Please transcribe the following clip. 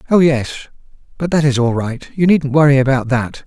Oh yes, but that is all right. You needn't worry about that.